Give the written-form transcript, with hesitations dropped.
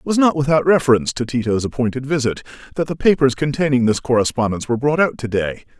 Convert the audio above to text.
was not without reference to Tito's appointed visit that the papers containing this correspondence were brought out today.